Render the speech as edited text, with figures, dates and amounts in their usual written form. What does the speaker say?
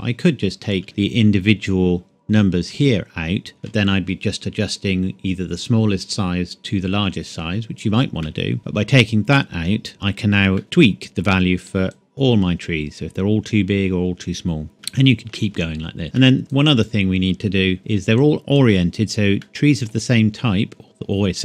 I could just take the individual numbers here out, but then I'd be just adjusting either the smallest size to the largest size, which you might want to do. But by taking that out, I can now tweak the value for all my trees, so if they're all too big or all too small. And you can keep going like this. And then one other thing we need to do is they're all oriented, so trees of the same type, or